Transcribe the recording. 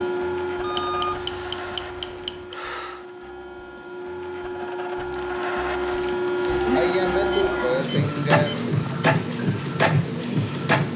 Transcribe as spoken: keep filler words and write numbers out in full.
I am a super singer.